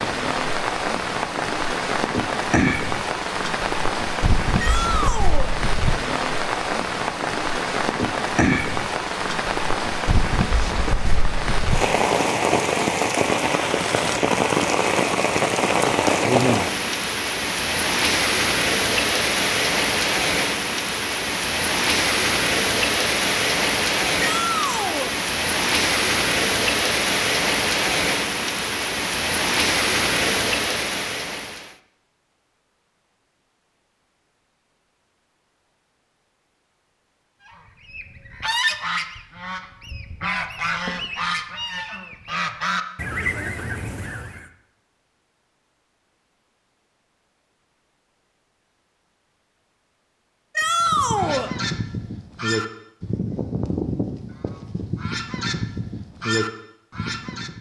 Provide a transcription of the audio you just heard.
(no speech)